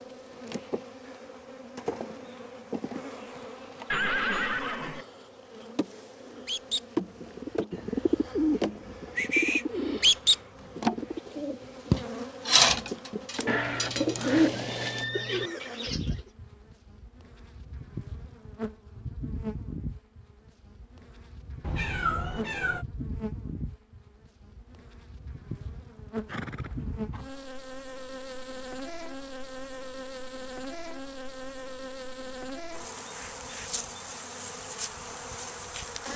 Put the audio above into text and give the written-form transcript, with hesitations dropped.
(no speech)